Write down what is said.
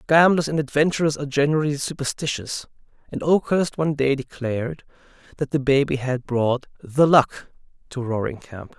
Gamblers and adventurers are generally superstitious, and Oakhurst one day declared that the baby had brought the luck to Roaring Camp.